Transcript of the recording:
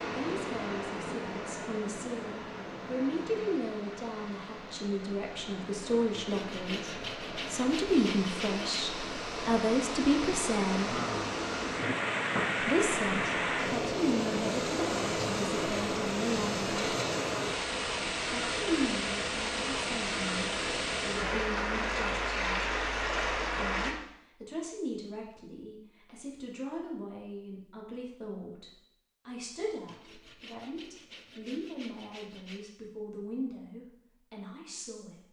These various signals from the ceiling were immediately lowered down the hatch in the direction of the storage lockers, some to be even fresh, others to be preserved. This said, Captain Nemo headed to the hatch and disappeared down the ladder. Captain Nemo addressing me directly, as if to drive away an ugly thought. I stood up, bent, leaned on my elbows before the window, and I saw it.